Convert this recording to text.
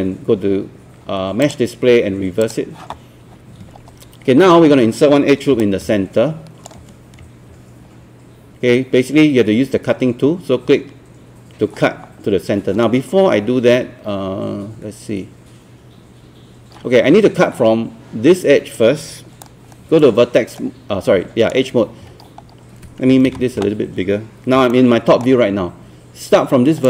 and go to mesh display and reverse it. Okay, now we're going to insert one edge loop in the center. Okay, basically you have to use the cutting tool, so click to cut to the center. Now before I do that, let's see. Okay, I need to cut from this edge first. Go to vertex, edge mode. Let me make this a little bit bigger. Now I'm in my top view right now. Start from this vertex.